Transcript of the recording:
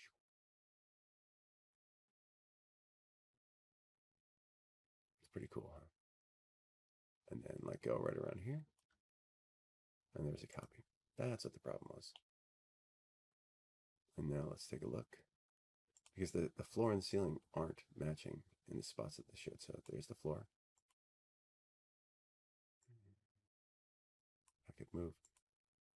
It's pretty cool, huh? And then let go right around here. And there's a copy. That's what the problem was. And now let's take a look. Because the floor and the ceiling aren't matching in the spots that they should. So there's the floor. I could move